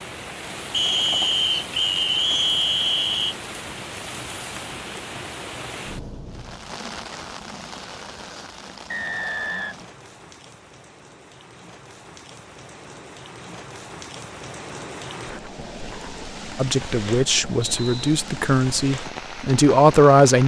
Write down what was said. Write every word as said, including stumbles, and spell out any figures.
Object of which was to reduce the currency and to authorize a